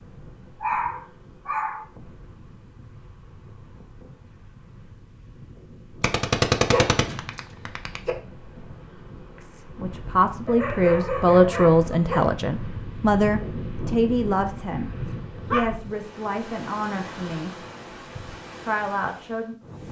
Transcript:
which possibly proves Boulatruelle's intelligence. Mother, Tavy loves him. He has risked life and honor for me. Carlyle showed